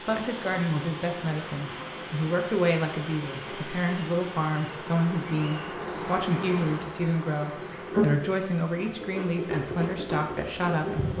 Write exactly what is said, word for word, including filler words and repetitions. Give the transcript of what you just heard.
Thought his garden was his best medicine, and he worked away like a beaver, preparing his little farm, sowing his beans, watching eagerly to see them grow, and rejoicing over each green leaf and slender stalk that shot up